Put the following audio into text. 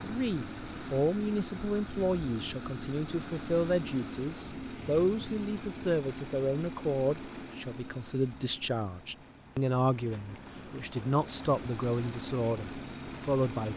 3. All municipal employees shall continue to fulfill their duties. Those who leave the service of their own accord shall be considered discharged. And arguing, which did not stop the growing disorder, followed by